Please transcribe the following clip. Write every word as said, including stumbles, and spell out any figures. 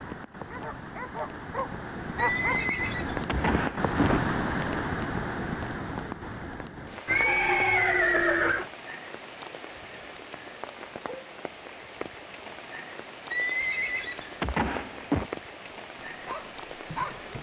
(no speech)